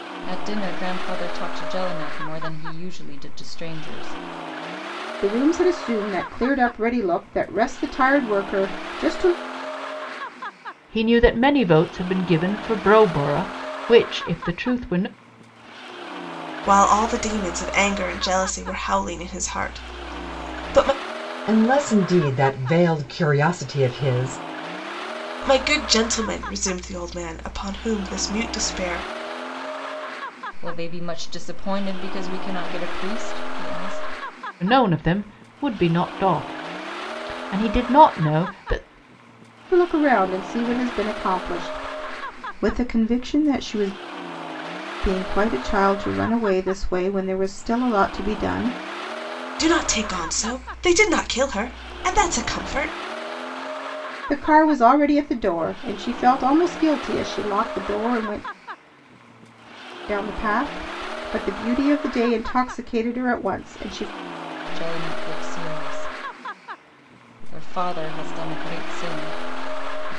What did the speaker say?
At dinner, Grandfather talked to Jelinek more than he usually did to strangers. The rooms had assumed that cleared-up, ready look that rests the tired worker just to... He knew that many votes had been given for Broborough, which, if the truth were known... While all the demons of anger and jealousy were howling in his heart. Unless indeed that veiled curiosity of his... My good gentleman, resumed the old man, upon whom this mute despair... Will they be much disappointed because we cannot get a priest? He asked. Known of them would be knocked off. And he did not know that... To look around and see what has been accomplished, with the conviction that she was being quite a child to run away this way when there was still a lot to be done. Do not take on so. They did not kill her, and that's a comfort. The car was already at the door, and she felt almost guilty as she locked the door and went down the path, but the beauty of the day intoxicated her at once, and she... Jelinek looked serious. Their father has done a great sin.